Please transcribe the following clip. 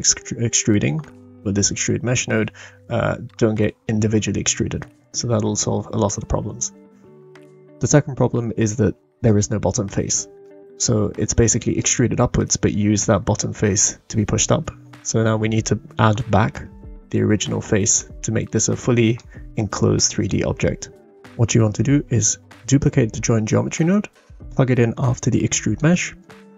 extruding with this extrude mesh node don't get individually extruded. So that'll solve a lot of the problems. The second problem is that there is no bottom face. So it's basically extruded upwards, but use that bottom face to be pushed up. So now we need to add back the original face to make this a fully enclosed 3D object. What you want to do is duplicate the join geometry node, plug it in after the extrude mesh,